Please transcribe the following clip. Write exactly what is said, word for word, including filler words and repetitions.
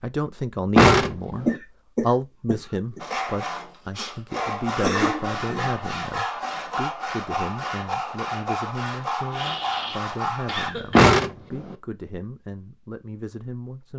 I don't think I'll need it anymore. I'll miss him, but I think it would be better if I don't have him now. Be good to him and let me visit him once in a while. If I don't have him now. Be good to him and let me visit him once in a while.